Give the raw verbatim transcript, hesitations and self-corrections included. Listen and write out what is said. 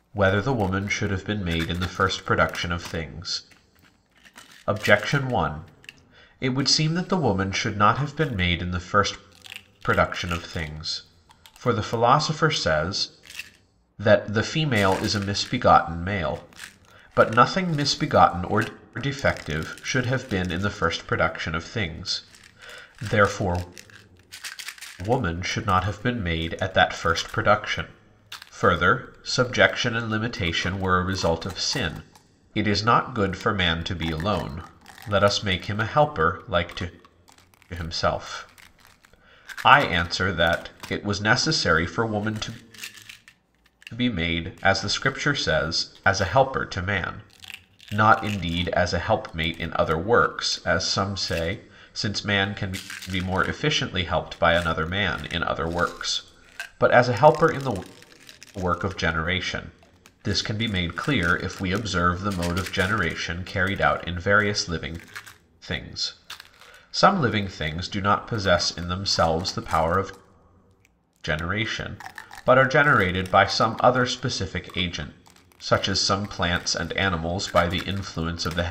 Whether the woman should have been made in the first production of things. Objection one. It would seem that the woman should not have been made in the first production of things. For the Philosopher says that the female is a misbegotten male. But nothing misbegotten or defective should have been in the first production of things. Therefore, woman should not have been made at that first production. Further, subjection and limitation were a result of sin. It is not good for man to be alone. Let us make him a helper like to himself. I answer that it was necessary for woman to be made, as the Scripture says, as a helper to man, not indeed as a helpmate in other works, as some say, since man can be more efficiently helped by another man in other works, but as a helper in the work of generation. This can be made clear if we observe the mode of generation carried out in various living things. Some living things do not possess in themselves the power of generation, but are generated by some other specific agent, such as some plants and animals by the influence of the